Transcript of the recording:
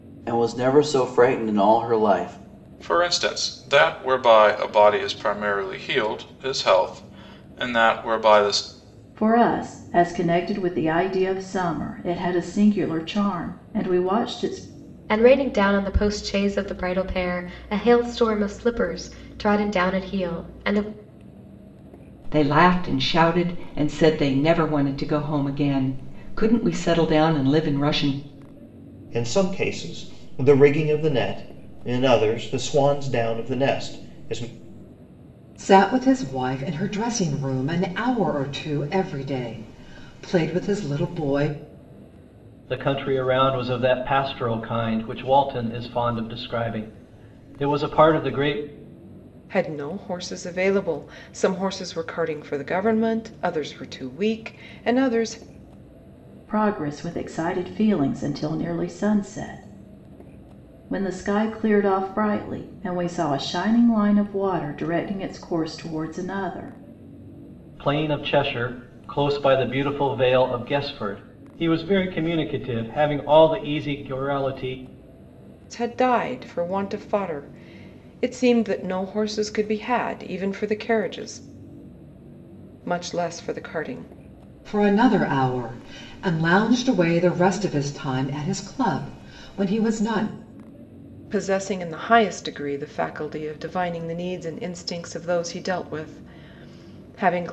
and was never so frightened in all her life. For instance, that whereby a body is primarily healed is health, and that whereby this... For us, as connected with the idea of summer, it had a singular charm, and we watched its... And raining down on the post-chaise of the bridal pair, a hailstorm of slippers, trodden down at heel, and They laughed and shouted and said they never wanted to go home again. Couldn't we settle down and live in Russian? In some cases, the rigging of the net, in others, the swan's down of the nest. Sat with his wife in her dressing room an hour or two every day. Played with his little boy. The country around was of that pastoral kind which Walton is fond of describing. It was a part of the great... Had no horses available. Some horses were carting for the government, others were too weak, and others... Progress with excited feelings until nearly sunset, when the sky cleared off brightly, and we saw a shining line of water directing its course towards another. Plain of Cheshire, close by the beautiful Vale of Gesford. He was very communicative, having all the easy garrulity. Had died for want of fodder. It seemed that no horses could be had, even for the carriages, much less for the carting. For another hour, and lounged away the rest of his time at his club, when he was not possessing in the highest degree the faculty of divining the needs and instincts of those he dealt with, having